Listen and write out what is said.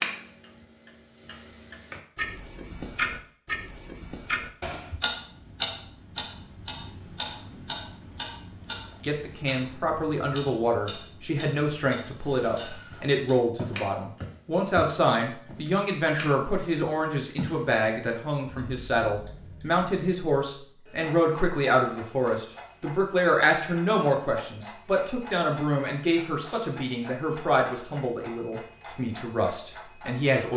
Get the can properly under the water. She had no strength to pull it up, and it rolled to the bottom. Once outside, the young adventurer put his oranges into a bag that hung from his saddle, mounted his horse, and rode quickly out of the forest. The bricklayer asked her no more questions, but took down a broom and gave her such a beating that her pride was humbled a little to rust, and he has